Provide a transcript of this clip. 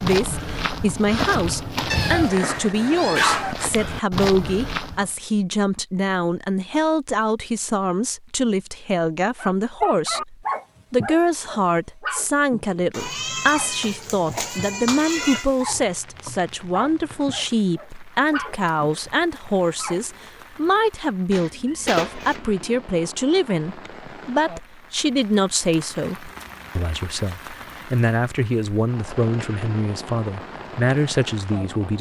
"This is my house, and is to be yours," said Havogi as he jumped down and held out his arms to lift Helga from the horse. The girl's heart sank a little as she thought that the man who possessed such wonderful sheep and cows and horses might have built himself a prettier place to live in. But she did not say so. "As yourself, and that after he has won the throne from Henry his father, matters such as these will be